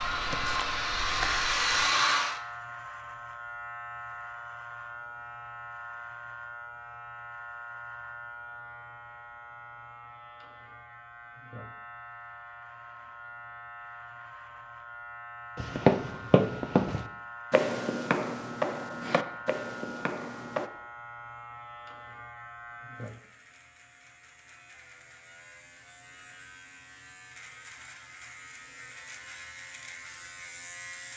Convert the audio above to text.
(no speech)